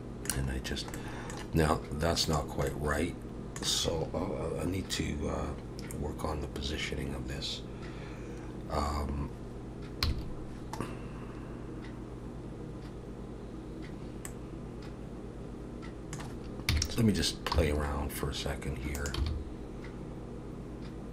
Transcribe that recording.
And I just, now that's not quite right, so I need to work on the positioning of this. So let me just play around for a second here.